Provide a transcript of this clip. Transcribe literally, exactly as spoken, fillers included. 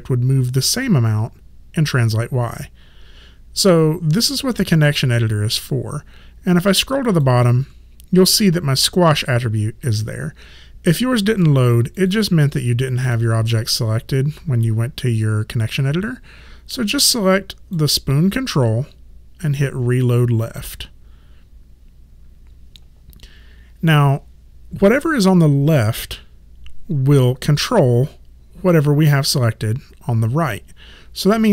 would move the same amount and translate Y. So this is what the connection editor is for. And if I scroll to the bottom, you'll see that my squash attribute is there. If yours didn't load, it just meant that you didn't have your object selected when you went to your connection editor. So just select the spoon control and hit reload left. Now, whatever is on the left will control whatever we have selected on the right. So that means